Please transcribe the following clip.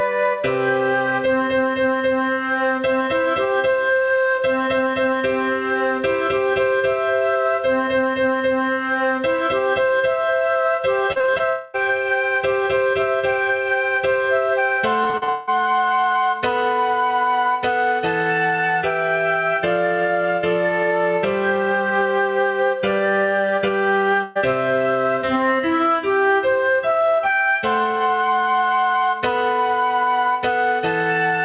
(no speech)